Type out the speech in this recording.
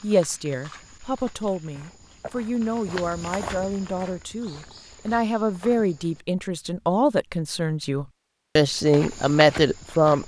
Yes, dear, Papa told me, for you know you are my darling daughter too, and I have a very deep interest in all that concerns you. Missing a method from